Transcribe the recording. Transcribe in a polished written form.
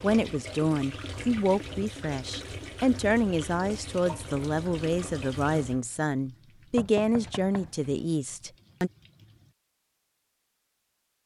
When it was dawn, he woke refreshed, and turning his eyes towards the level rays of the rising sun, began his journey to the east.